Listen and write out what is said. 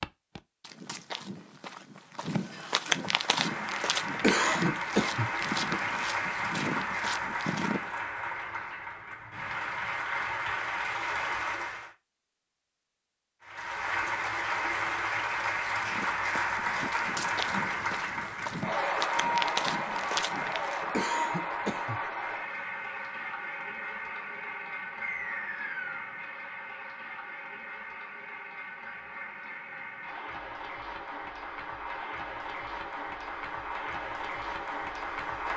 (no speech)